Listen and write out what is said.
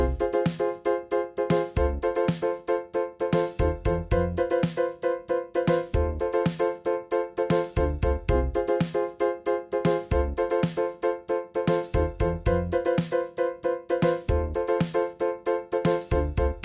(no speech)